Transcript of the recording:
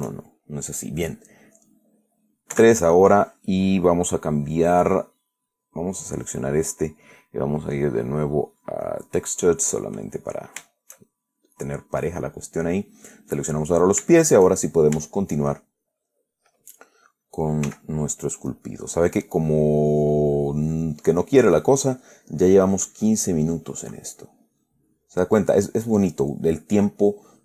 No es así. Bien. 3 ahora y vamos a cambiar. Vamos a seleccionar este y vamos a ir de nuevo a Textured solamente para tener pareja la cuestión ahí. Seleccionamos ahora los pies y ahora sí podemos continuar con nuestro esculpido. Sabe que como que no quiere la cosa, ya llevamos 15 minutos en esto. ¿Se da cuenta? Es bonito. El tiempo